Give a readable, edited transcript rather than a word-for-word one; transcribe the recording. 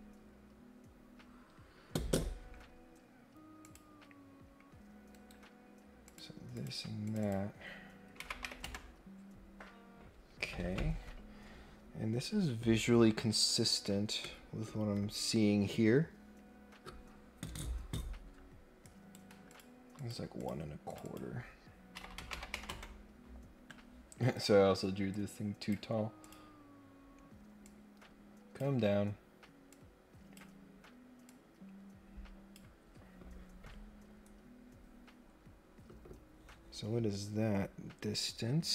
So this and that. Okay. And this is visually consistent with what I'm seeing here. It's like 1 1/4. So I also drew this thing too tall. Come down. So what is that distance?